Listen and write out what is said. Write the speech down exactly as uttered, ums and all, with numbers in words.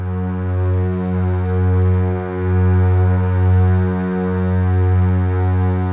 (no speech)